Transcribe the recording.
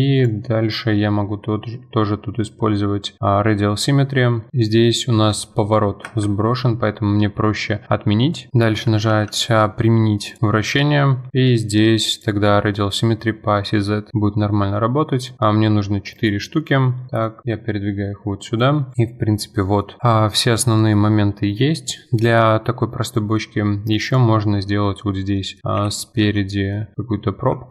И дальше я могу тоже тут использовать Radial Symmetry. Здесь у нас поворот сброшен, поэтому мне проще отменить. Дальше нажать применить вращение. И здесь тогда Radial Symmetry по оси Z будет нормально работать. А мне нужно 4 штуки. Так, я передвигаю их вот сюда. И в принципе вот все основные моменты есть. Для такой простой бочки еще можно сделать вот здесь спереди какую-то пробку.